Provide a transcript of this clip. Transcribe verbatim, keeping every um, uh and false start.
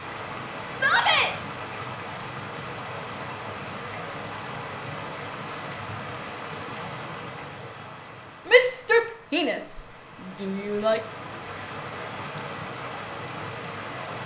Stop it! Mister Penis, do you like...